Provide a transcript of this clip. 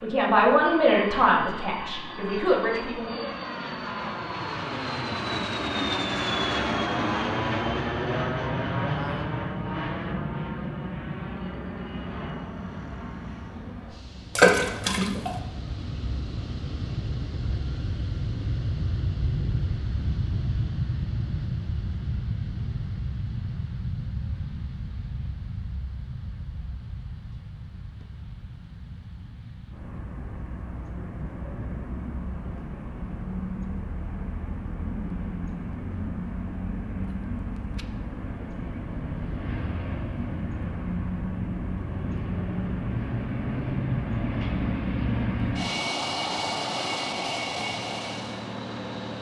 We can't buy 1 minute at a time with cash. If we could, rich people would.